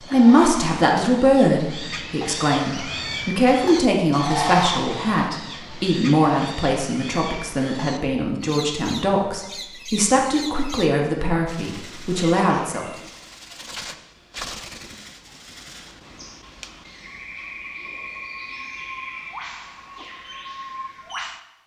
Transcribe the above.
"I must have that little bird," he exclaimed, and carefully taking off his fashionable hat, even more out of place in the tropics than it had been on the Georgetown docks, he slapped it quickly over the paraffin, which allowed itself.